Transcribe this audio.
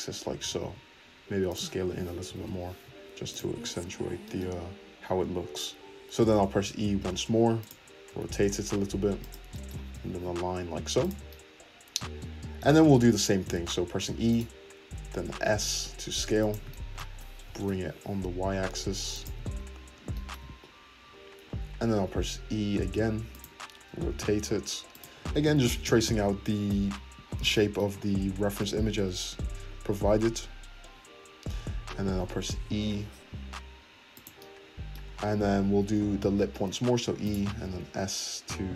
axis like so. Maybe I'll scale it in a little bit more just to accentuate the how it looks. So then I'll press E once more, rotate it a little bit, and then align like so. And then we'll do the same thing. So pressing E, then S to scale, bring it on the Y-axis. And then I'll press E again, rotate it. Again, just tracing out the shape of the reference image as provided. And then I'll press E. And then we'll do the lip once more. So E and then S to